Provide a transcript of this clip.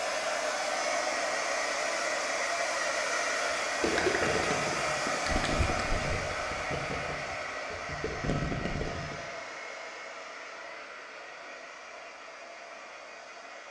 (no speech)